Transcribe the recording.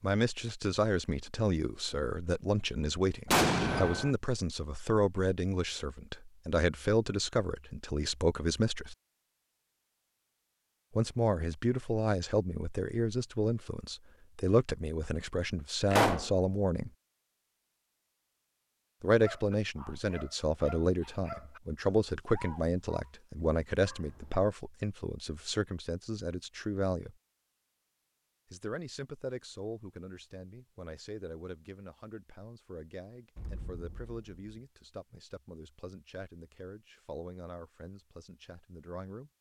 My mistress desires me to tell you, sir, that luncheon is waiting. I was in the presence of a thoroughbred English servant, and I had failed to discover it until he spoke of his mistress. Once more his beautiful eyes held me with their irresistible influence. They looked at me with an expression of sad and solemn warning. The right explanation presented itself at a later time, when troubles had quickened my intellect, and when I could estimate the powerful influence of circumstances at its true value. Is there any sympathetic soul who can understand me when I say that I would have given £100 for a gag, and for the privilege of using it to stop my stepmother's pleasant chat in the carriage, following on our friend's pleasant chat in the drawing-room?